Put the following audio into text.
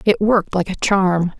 It worked like a charm.